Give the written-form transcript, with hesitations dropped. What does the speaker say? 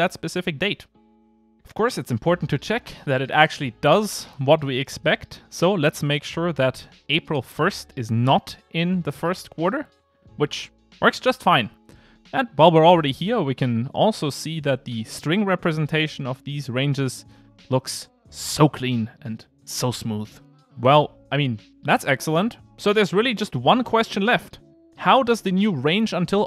that specific date. Of course, it's important to check that it actually does what we expect. So let's make sure that April 1st is not in the first quarter, which works just fine. And while we're already here, we can also see that the string representation of these ranges looks so clean and so smooth. Well, I mean, that's excellent. So there's really just one question left. How does the new range until